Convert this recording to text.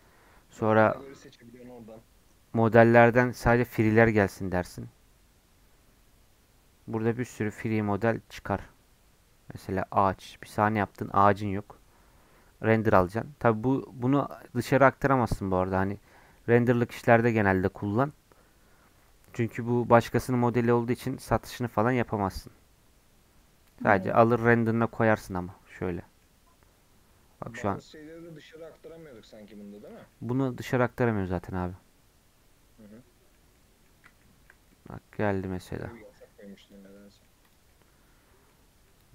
Sonra modellerden sadece free'ler gelsin dersin. Burada bir sürü free model çıkar. Mesela ağaç. Bir sahne yaptın, ağacın yok. Render alacaksın. Tabi bunu dışarı aktaramazsın bu arada. Hani renderlık işlerde genelde kullan. Çünkü bu başkasının modeli olduğu için satışını falan yapamazsın. Sadece alır renderına koyarsın ama şöyle. Bak şu an. Şeyleri de dışarı aktaramıyorduk sanki bunda, değil mi? Bunu dışarı aktaramıyor zaten abi. Bak geldi mesela.